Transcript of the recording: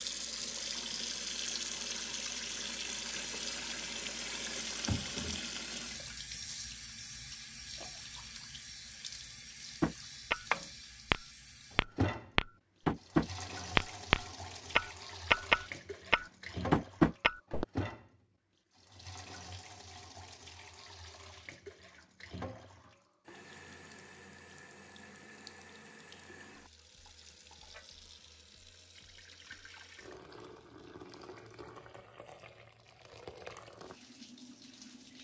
(no speech)